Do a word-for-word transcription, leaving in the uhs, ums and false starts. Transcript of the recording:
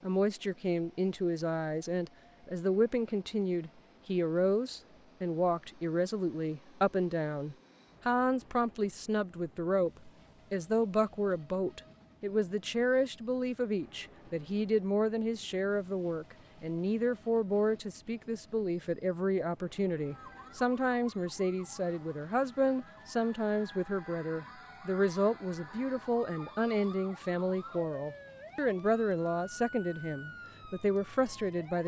A moisture came into his eyes, and, as the whipping continued, he arose and walked irresolutely up and down. Hans promptly snubbed with the rope, as though Buck were a boat. It was the cherished belief of each that he did more than his share of the work, and neither forbore to speak this belief at every opportunity. Sometimes Mercedes sided with her husband, sometimes with her brother. The result was a beautiful and unending family quarrel. Her and brother-in-law seconded him, but they were frustrated by